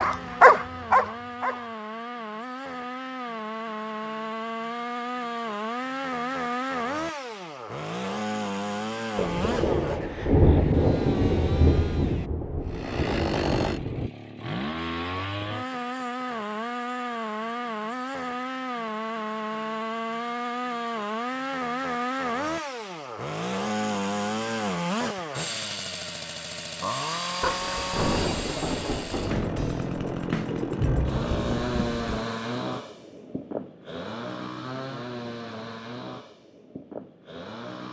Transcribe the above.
(no speech)